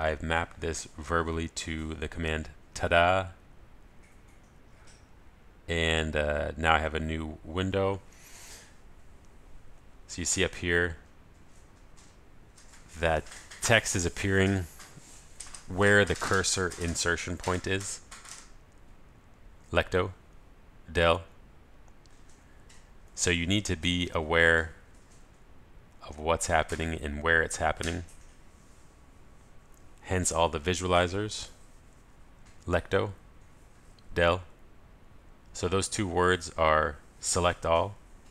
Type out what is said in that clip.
I've mapped this verbally to the command tada, and now I have a new window. So you see up here that text is appearing where the cursor insertion point is. Lecto, del. So you need to be aware of what's happening and where it's happening. Hence all the visualizers. Lecto, del. So those two words are select all